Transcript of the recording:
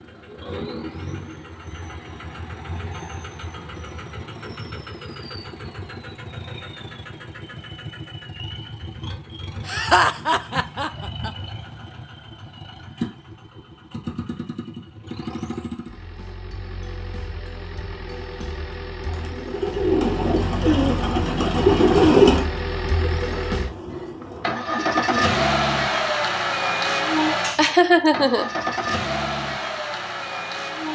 (no speech)